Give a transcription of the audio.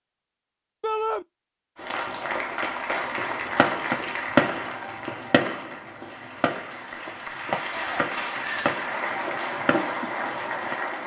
Philip!